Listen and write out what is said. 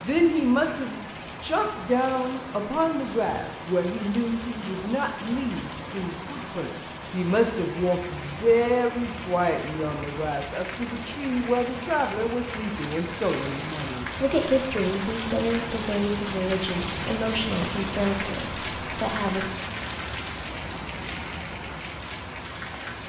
Then he must have jumped down upon the grass where he knew he would not leave any footprint. He must have walked very quietly on the grass up to the tree where the traveler was sleeping and stolen the money. Look at history. These wonderful things of religion, emotional and fairy tale that have